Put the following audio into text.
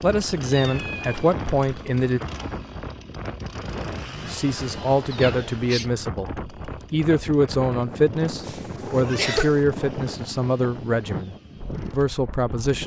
Let us examine at what point in the ceases altogether to be admissible, either through its own unfitness or the superior fitness of some other regimen. Universal proposition.